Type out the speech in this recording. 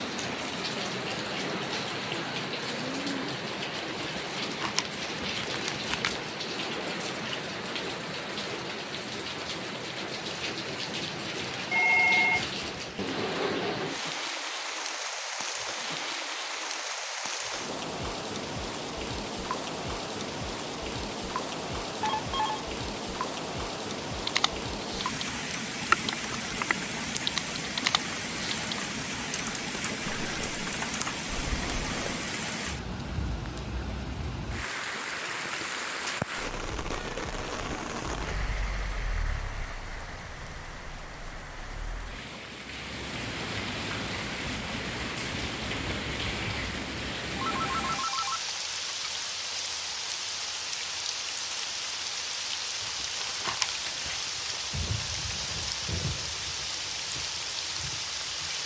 (no speech)